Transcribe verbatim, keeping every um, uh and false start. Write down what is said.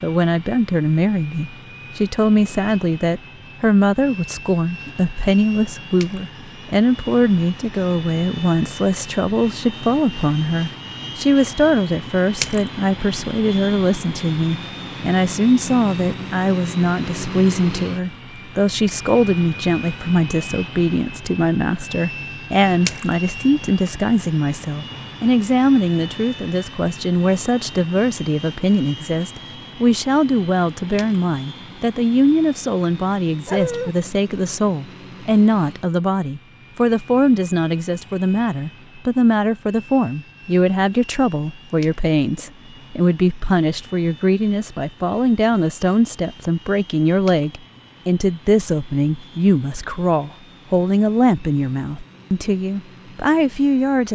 But when I begged her to marry me, she told me sadly that her mother would scorn a penniless wooer, and implored me to go away at once, lest trouble should fall upon her. She was startled at first, but I persuaded her to listen to me, and I soon saw that I was not displeasing to her, though she scolded me gently for my disobedience to my master, and my deceit in disguising myself. In examining the truth of this question, where such diversity of opinion exists, we shall do well to bear in mind that the union of soul and body exists for the sake of the soul, and not of the body. For the form does not exist for the matter, but the matter for the form. You would have your trouble for your pains, and would be punished for your greediness by falling down the stone steps and breaking your leg. Into this opening you must crawl, holding a lamp in your mouth. To you, by a few yards